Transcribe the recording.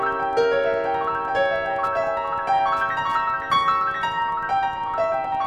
(no speech)